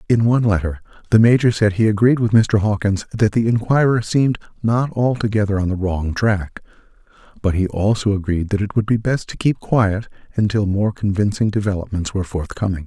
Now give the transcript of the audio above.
In one letter, the Major said he agreed with Mr. Hawkins that the Inquirer seemed not altogether on the wrong track, but he also agreed that it would be best to keep quiet until more convincing developments were forthcoming.